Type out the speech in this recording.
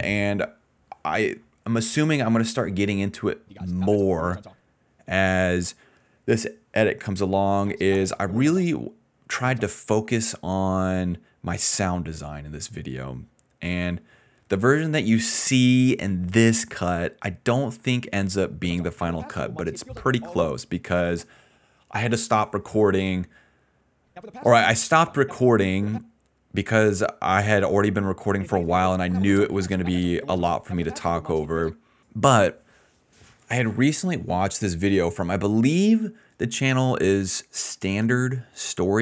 and I'm assuming I'm going to start getting into it more as this edit comes along. Is I really tried to focus on my sound design in this video, and the version that you see in this cut I don't think ends up being the final cut, but it's pretty close because I had to stop recording, or I stopped recording because I had already been recording for a while and I knew it was going to be a lot for me to talk over. But I had recently watched this video from, I believe the channel is Standard Story.